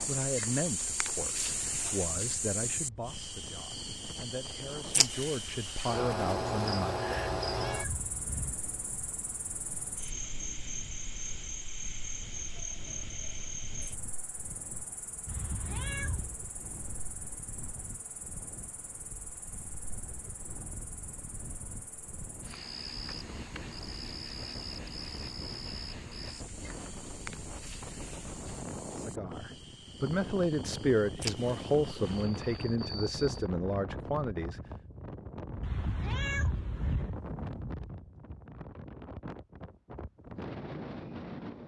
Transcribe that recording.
What I had meant, of course, was that I should boss the job, and that Harris and George should potter about under my feet. But methylated spirit is more wholesome when taken into the system in large quantities.